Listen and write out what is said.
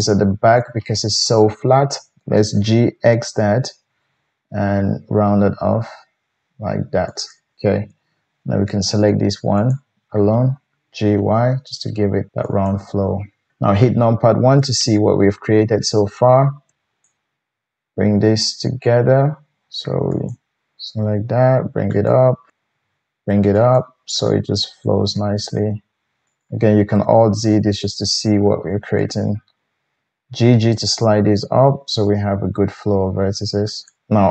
at the back because it's so flat. Let's GX that and round it off like that. Okay, now we can select this one alone, GY, just to give it that round flow. Now hit numpad 1 to see what we've created so far. Bring this together, so select that, bring it up, so it just flows nicely. Again, you can Alt-Z this just to see what we're creating. GG to slide these up so we have a good flow of vertices. Now